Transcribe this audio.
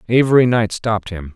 Avery Knight stopped him.